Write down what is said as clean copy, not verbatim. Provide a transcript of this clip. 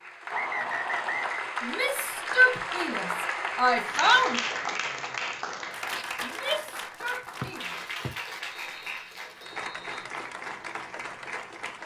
Mr. Penis, I found you.